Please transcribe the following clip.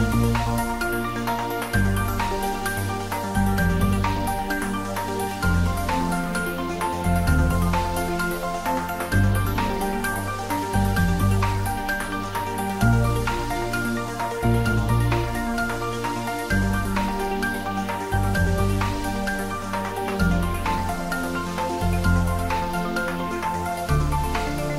(no speech)